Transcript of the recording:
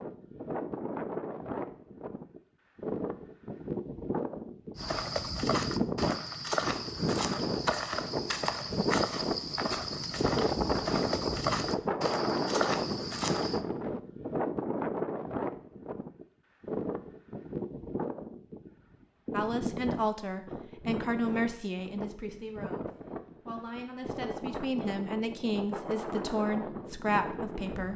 Alice and altar, and Cardinal Mercier in his priestly robes, while lying on the steps between him and the kings is the torn scrap of paper.